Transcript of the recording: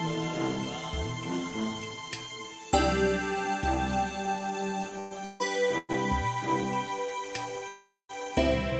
(no speech)